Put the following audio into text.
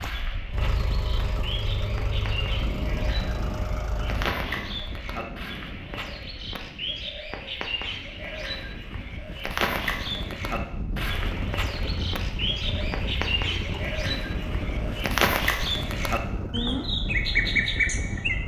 (no speech)